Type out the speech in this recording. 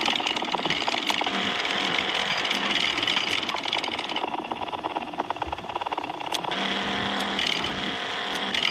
(no speech)